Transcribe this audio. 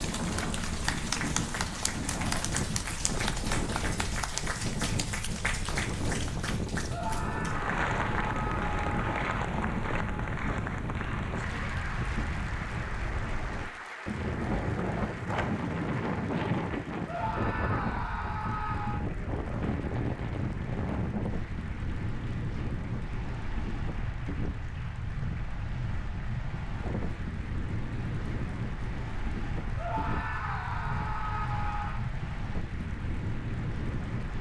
(no speech)